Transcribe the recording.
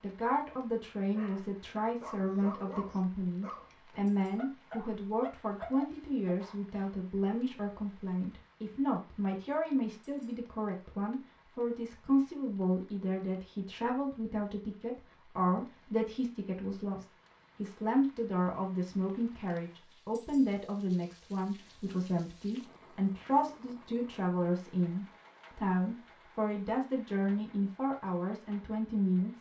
The guard of the train was the tried servant of the company, a man who had worked for 22 years without a blemish or complaint. If not, my theory may still be the correct one, for it is conceivable either that he travelled without a ticket, or that his ticket was lost. He slammed the door of the smoking carriage, opened that of the next one, which was empty, and thrust the 2 travellers in. Town, for it does the journey in 4 hours and 20 minutes,